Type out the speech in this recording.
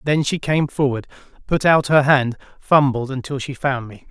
Then she came forward, put out her hand, fumbled until she found me.